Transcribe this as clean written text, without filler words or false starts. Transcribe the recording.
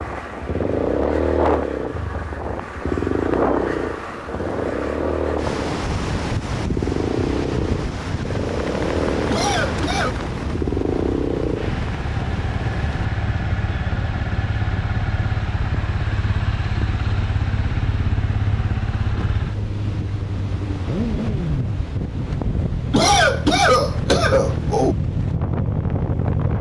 (no speech)